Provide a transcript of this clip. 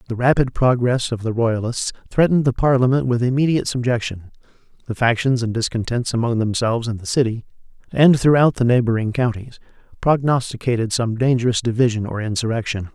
The rapid progress of the Royalists threatened the Parliament with immediate subjection. The factions and discontents among themselves in the city, and throughout the neighboring counties, prognosticated some dangerous division or insurrection.